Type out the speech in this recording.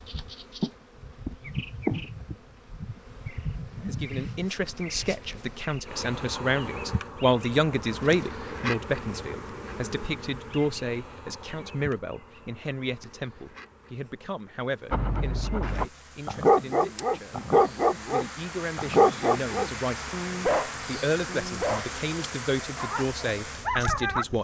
has given an interesting sketch of the Countess and her surroundings, while the younger Disraeli, Lord Beaconsfield, has depicted D'Orsay as Count Mirabel in Henrietta Temple. He had become, however, in a small way, interested in literature and art, with an eager ambition to be known as a writer. The Earl of Blessington became as devoted to D'Orsay as did his wife.